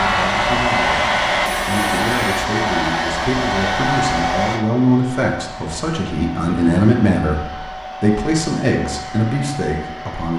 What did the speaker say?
is capable of producing all the well-known effects of such a heat on inanimate matter. They place some eggs and a beefsteak upon